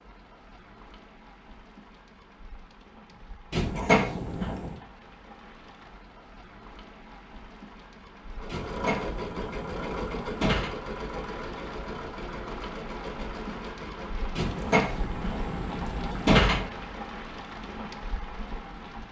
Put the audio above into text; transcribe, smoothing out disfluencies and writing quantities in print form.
(no speech)